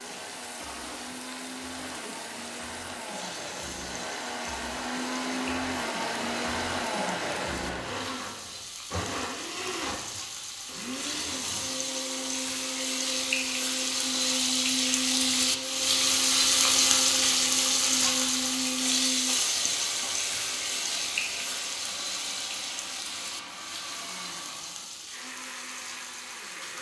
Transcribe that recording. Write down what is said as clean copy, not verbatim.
(no speech)